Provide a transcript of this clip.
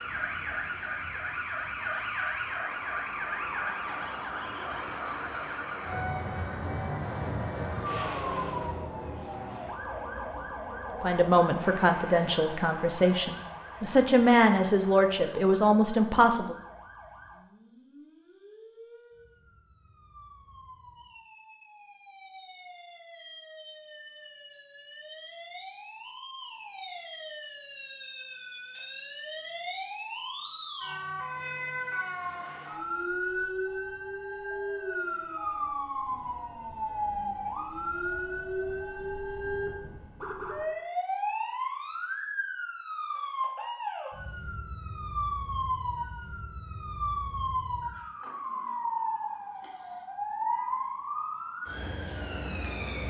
Find a moment for confidential conversation. With such a man as his lordship, it was almost impossible.